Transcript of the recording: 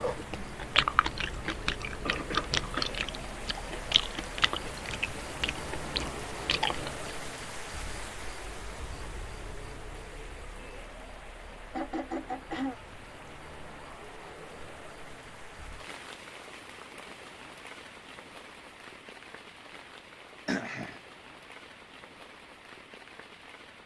(no speech)